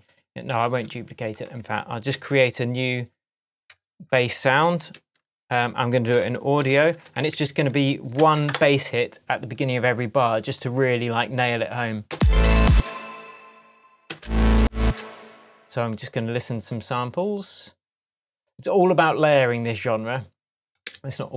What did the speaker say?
No, I won't duplicate it. In fact, I'll just create a new bass sound. I'm going to do it in audio, and it's just going to be one bass hit at the beginning of every bar, just to really like nail it home. So I'm just going to listen to some samples. It's all about layering this genre. It's not